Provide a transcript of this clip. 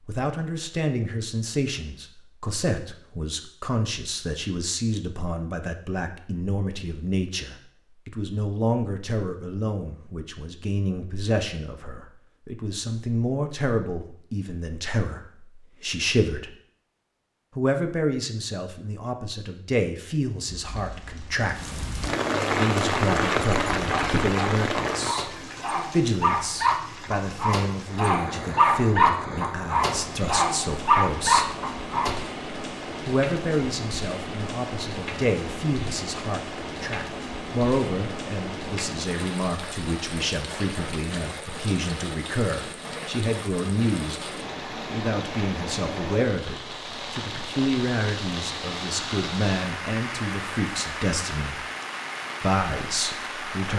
Without understanding her sensations, Cosette was conscious that she was seized upon by that black enormity of nature. It was no longer terror alone which was gaining possession of her. It was something more terrible even than terror. She shivered. Whoever buries himself in the opposite of day feels his heart contract. These brought alertness, vigilance, by the flame of rage that filled the eyes thrust so close. Whoever buries himself in the opposite of day feels his heart contract. Moreover, and this is a remark to which we shall frequently have occasion to recur, she had grown used, without being herself aware of it, to the peculiarities of this good man and to the freaks of destiny. Thighs,